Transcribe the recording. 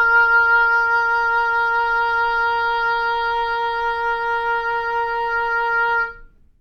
(no speech)